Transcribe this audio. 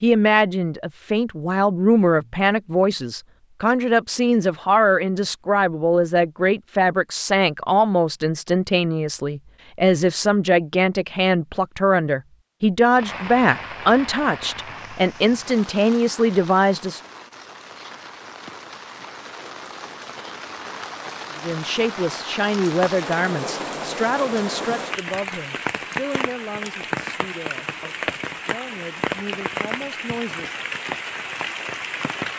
He imagined a faint, wild rumor of panicked voices, conjured up scenes of horror indescribable as that great fabric sank almost instantaneously, as if some gigantic hand plucked her under. He dodged back, untouched, and instantaneously devised in shapeless, shiny leather garments, straddled and stretched above him, filling their lungs with the sweet air. Lanyard, moving almost noiselessly,